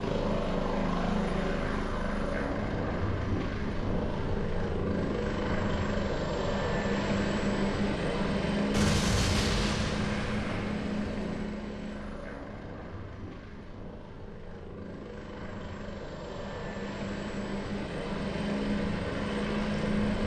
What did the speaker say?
(no speech)